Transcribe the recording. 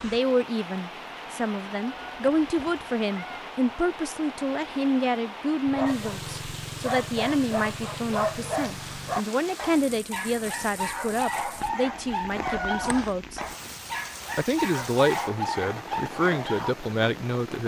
They were even, some of them, going to vote for him, and purposely to let him get a good many votes, so that the enemy might be thrown off the scent, and when a candidate of the other side was put up, they too might give him some votes. "I think it is delightful," he said, referring to a diplomatic note that